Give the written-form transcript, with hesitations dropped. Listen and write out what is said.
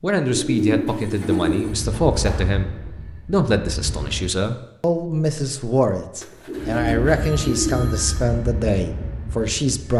When Andrew Speedy had pocketed the money, Mr. Falk said to him, "Don't let this astonish you, sir. Old Mrs. Worrett, and I reckon she's come to spend the day, for she's brought